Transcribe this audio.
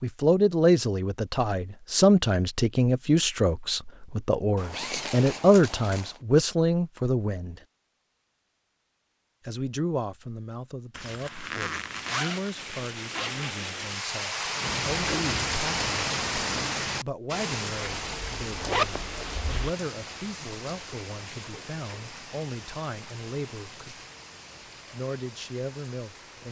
We floated lazily with the tide, sometimes taking a few strokes with the oars, and at other times whistling for the wind. As we drew off from the mouth of the Pahrump River, numerous parties of Indians were in sight. But wagon roads appeared to them, and whether a feasible route for one could be found, only time and labor could. Nor did she ever milk